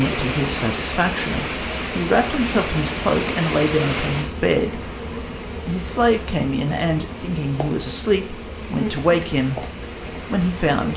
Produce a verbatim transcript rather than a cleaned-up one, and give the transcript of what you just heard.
to his satisfaction. He wrapped himself in his cloak and lay down upon his bed. His slave came in and, thinking he was asleep, went to wake him, when he found